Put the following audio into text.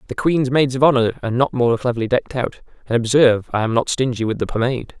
The Queen's maids of honour are not more cleverly decked out, and observe I am not stingy with the pomade.